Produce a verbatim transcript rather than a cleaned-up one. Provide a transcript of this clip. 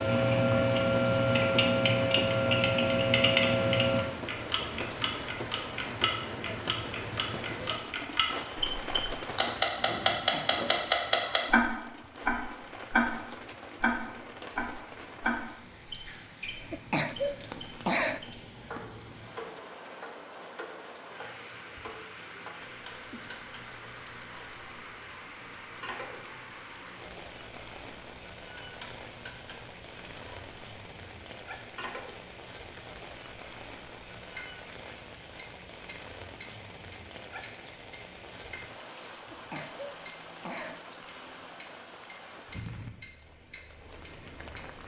(no speech)